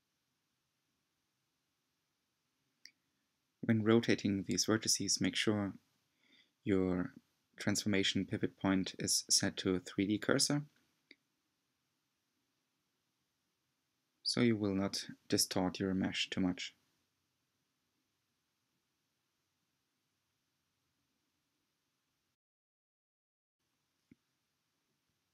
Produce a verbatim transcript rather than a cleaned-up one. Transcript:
When rotating these vertices, make sure your transformation pivot point is set to three D cursor, so you will not distort your mesh too much.